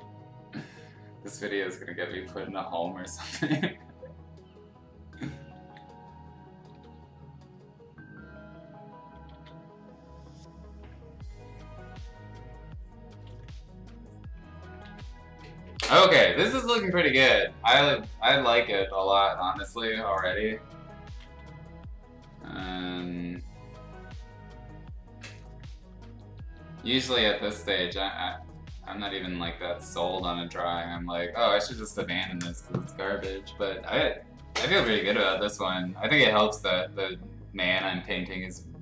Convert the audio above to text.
This video is gonna get me put in a home or something. Okay, this is looking pretty good. I like it a lot, honestly, already. Usually at this stage, I'm not even like that sold on a drawing. I'm like, oh, I should just abandon this because it's garbage. But I feel pretty good about this one. I think it helps that the man I'm painting is